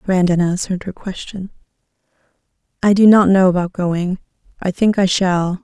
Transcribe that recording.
Brandon answered her question. I do not know about going. I think I shall,